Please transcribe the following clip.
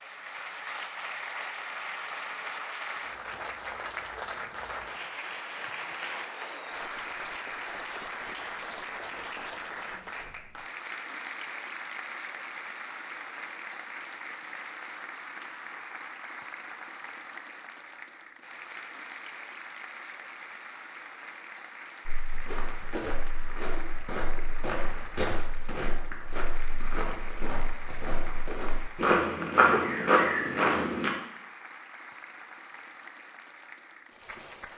(no speech)